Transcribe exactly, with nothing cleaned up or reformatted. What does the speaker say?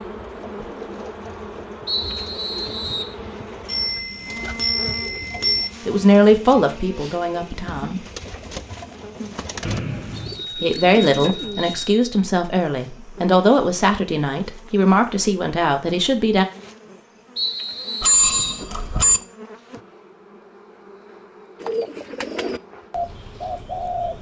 It was nearly full of people going uptown. He ate very little and excused himself early, and although it was Saturday night, he remarked as he went out that he should be down.